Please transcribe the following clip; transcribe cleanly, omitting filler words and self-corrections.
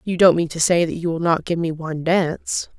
You don't mean to say that you will not give me one dance?